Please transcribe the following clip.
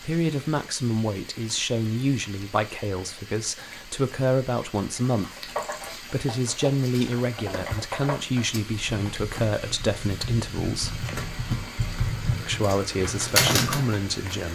Period of maximum weight is shown usually by Cale's figures to occur about once a month, but it is generally irregular and cannot usually be shown to occur at definite intervals. Actuality is especially prominent in Germany.